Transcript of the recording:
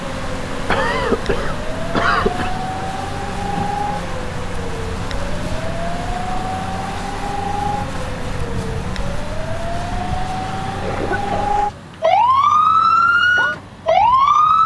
(no speech)